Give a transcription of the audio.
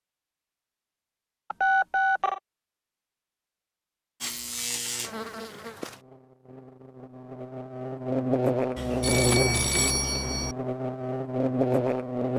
(no speech)